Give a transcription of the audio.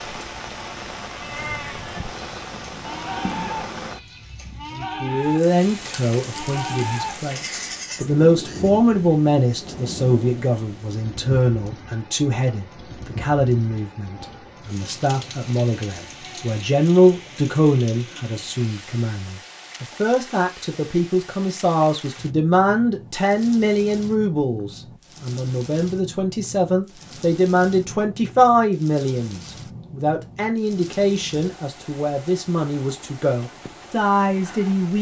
Lenko appointed in his place. But the most formidable menace to the Soviet government was internal and two-headed, the Kaledin movement and the staff at Monogorev, where General Dukhonin had assumed command. The first act of the People's Commissars was to demand 10 million rubles, and on November the 27th they demanded 25 million, without any indication as to where this money was to go. Eyes did he